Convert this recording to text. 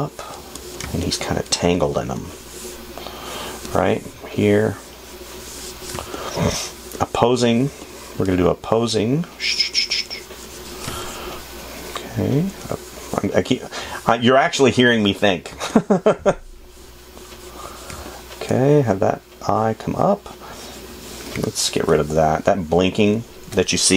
up, and he's kind of tangled in them. Right here. Opposing. We're going to do opposing. Okay. You're actually hearing me think. Okay, have that eye come up. Let's get rid of that. That blinking that you see.